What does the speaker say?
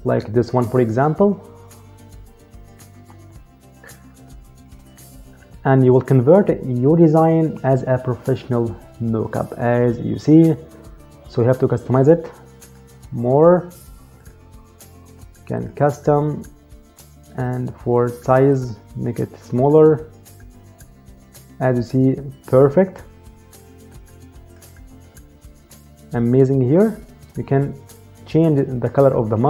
like this one, for example, and you will convert your design as a professional mockup, as you see. So you have to customize it more. You can custom, and for size make it smaller, as you see. Perfect, amazing. Here you can change the color of the mask.